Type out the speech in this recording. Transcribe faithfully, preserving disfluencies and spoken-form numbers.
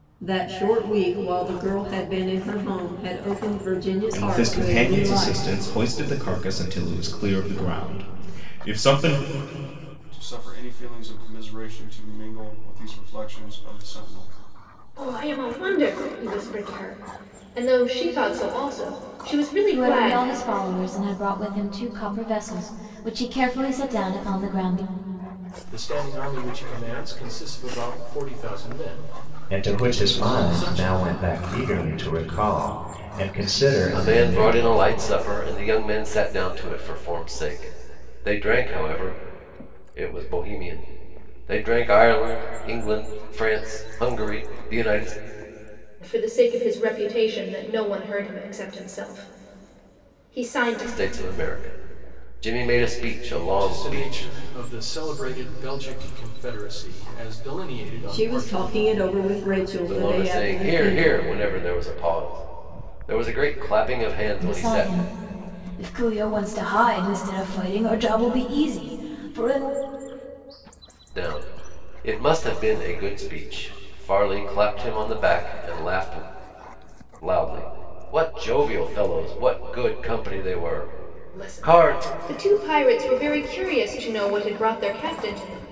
That short week, while the girl had been in her home, had opened Virginia's heart. With his companion's assistance, hoisted the carcass until it was clear of the ground. If something... to suffer any feelings of commiseration to mingle with these reflections of the sentinel. Oh, I am a wonder, he whispered to her. And though she thought so also, she was really glad. He had all his followers and had brought with him two copper vessels, which he carefully set down upon the ground. The standing army which he commands consists of about forty thousand men. And to which his mind now went back eagerly to recall and consider. A man brought in a light supper, and the young men sat down to it for form's sake. They drank, however. It was Bohemian. They drank Ireland, England, France, Hungary, the United States. For the sake of his reputation that no one heard him except himself. He signed the States of America. Jimmy made a speech, a long speech. Of the celebrated Belgic Confederacy as delineated on... She was talking it over with Rachel. The one was saying, here, here, whenever there was a pause. There was a great clapping of hands when he said, if Coolio wants to hide instead of fighting, our job will be easy. For it... Down. It must have been a good speech. Farley clapped him on the back and laughed loudly. What jovial fellows, what good company they were. Listen. Cards! The two pirates were very curious to know what had brought their captain to them.